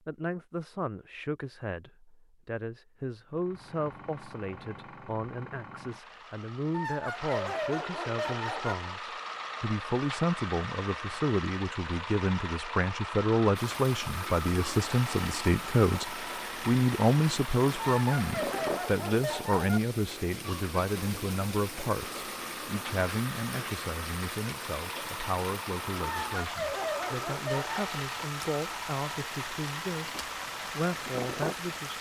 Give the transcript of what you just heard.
At length the son shook his head. That is, his whole self oscillated on an axis, and the moon thereupon shook herself in response. To be fully sensible of the facility which will be given to this branch of federal legislation by the assistance of the state codes, we need only suppose for a moment that this or any other state were divided into a number of parts, each having and exercising within itself a power of local legislation. But that no covenant involved are the 15 years, wherefore that which is